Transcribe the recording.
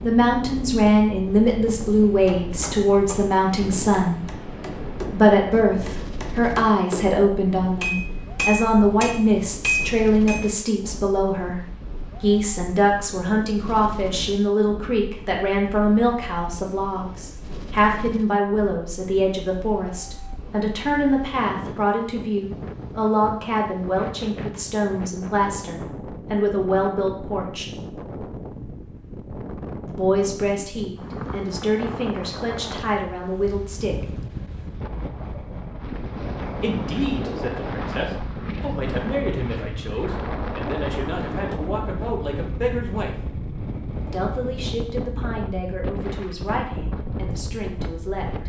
The mountains ran in limitless blue waves towards the mounting sun, but at birth her eyes had opened on them, as on the white mists trailing up the steeps below her. Geese and ducks were hunting crawfish in the little creek that ran from a milk house of logs, half hidden by willows at the edge of the forest, and a turn in the path brought into view a log cabin well chinked with stones and plaster, and with a well-built porch. The boy's breast heaved, and his dirty fingers clenched tight around the whittled stick. "Indeed," said the Princess, "I might have married him if I chose, and then I should not have had to walk about like a beggar's wife." Stealthily shifted the pine dagger over to his right hand and the string to his left.